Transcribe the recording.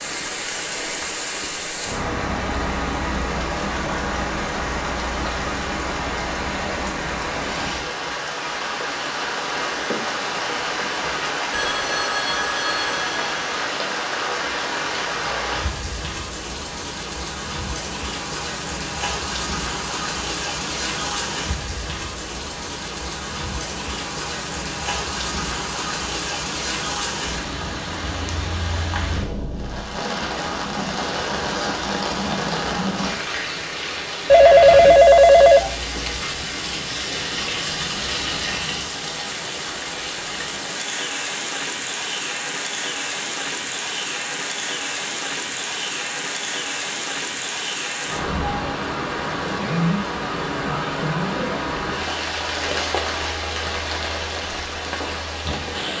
(no speech)